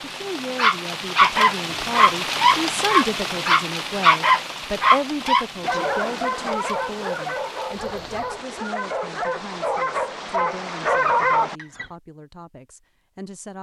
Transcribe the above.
peculiarity of the Batavian quality and some difficulties in his way, but every difficulty welded to his authority and to the dexterous management of Heinz to avail himself of all these popular topics and to set